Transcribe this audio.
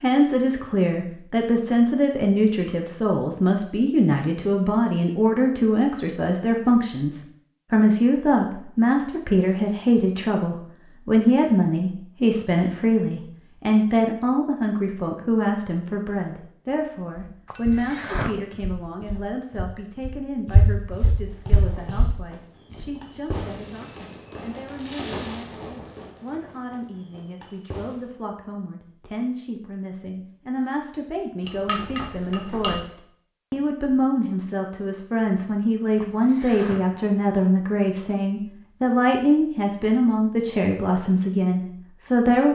Hence it is clear that the sensitive and nutritive souls must be united to a body in order to exercise their functions. From his youth up, Master Peter had hated trouble. When he had money he spent it freely, and fed all the hungry folk who asked him for bread. Therefore, when Master Peter came along and let himself be taken in by her boasted skill as a housewife, she jumped at his offer, and they were married the next day. One autumn evening, as we drove the flock homeward, 10 sheep were missing, and the master bade me go and seek them in the forest. He would bemoan himself to his friends when he laid one baby after another in the grave, saying, "The lightning has been among the cherry blossoms again." So there were